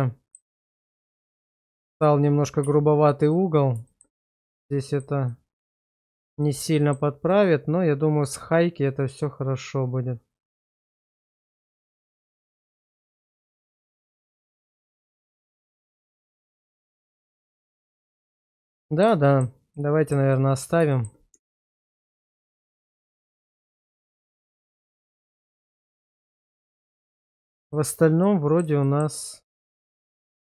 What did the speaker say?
Стал немножко грубоватый угол. Здесь это не сильно подправит, но я думаю, с хайки это все хорошо будет. Да, давайте, наверное, оставим. В остальном вроде у нас